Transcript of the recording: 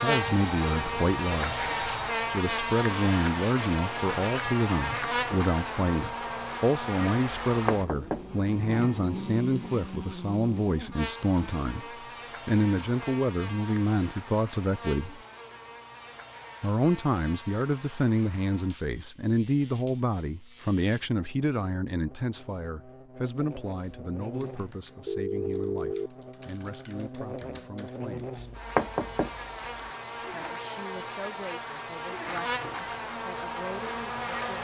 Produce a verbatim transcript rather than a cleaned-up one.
Hulls made the earth quite large, with a spread of land large enough for all to live on, without fighting. Also a mighty spread of water, laying hands on sand and cliff with a solemn voice in storm time, and in the gentle weather moving men to thoughts of equity. Our own times, the art of defending the hands and face, and indeed the whole body, from the action of heated iron and intense fire, has been applied to the nobler purpose of saving human life and rescuing property from the flames. She was so grateful for this blessing that a broidery